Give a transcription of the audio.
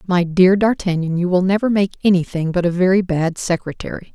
My dear D'Artagnan, you will never make anything but a very bad secretary.